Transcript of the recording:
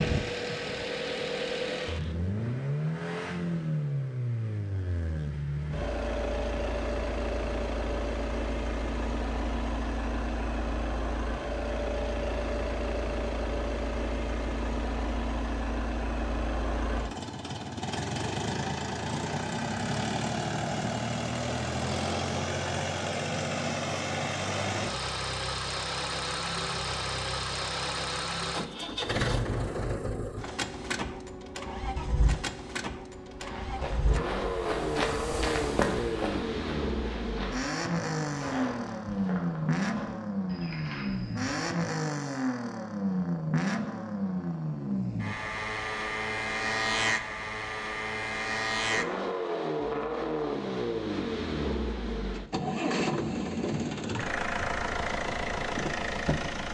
(no speech)